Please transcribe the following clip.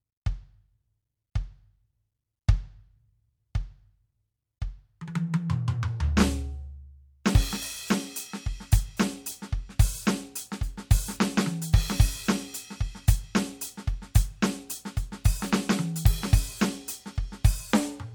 (no speech)